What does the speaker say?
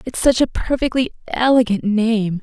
It's such a perfectly elegant name.